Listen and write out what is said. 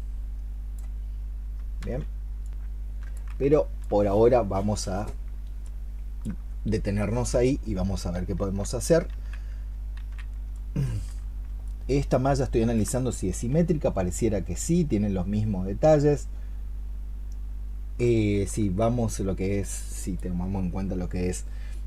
Bien. Pero por ahora vamos a detenernos ahí y vamos a ver qué podemos hacer. Esta malla estoy analizando si es simétrica, pareciera que sí, tienen los mismos detalles. Si vamos lo que es, si tomamos en cuenta lo que es